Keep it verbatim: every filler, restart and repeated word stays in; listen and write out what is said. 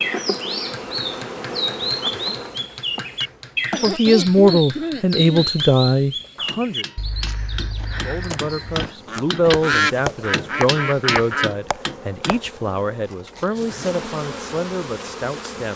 For he is mortal and able to die. Hundreds. Golden buttercups, bluebells, and daffodils growing by the roadside, and each flower head was firmly set upon its slender but stout stem.